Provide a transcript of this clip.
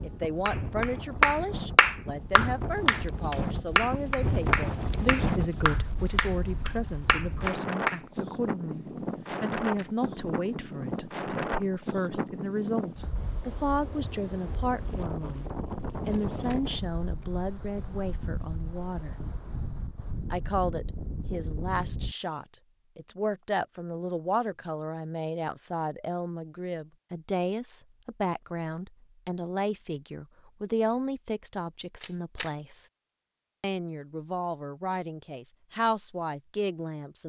If they want furniture polish, let them have furniture polish, so long as they pay for it. This is a good which is already present in the person who acts accordingly, and we have not to wait for it to appear first in the result. The fog was driven apart for a moment, and the sun shone a blood-red wafer on the water. I called it his last shot. It's worked up from the little watercolor I made outside El Maghrib. A dais, a background, and a lay figure were the only fixed objects in the place. Lanyard, revolver, writing case, housewife, gig lamps,